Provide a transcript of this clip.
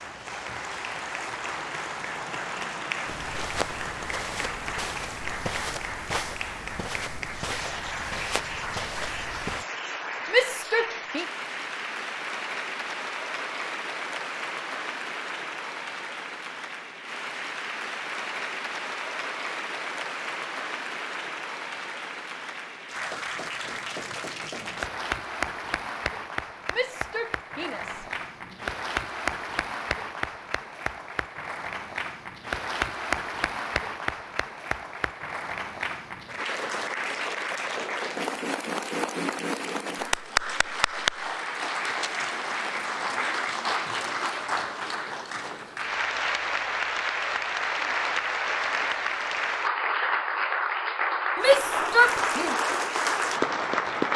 Mr. Penis.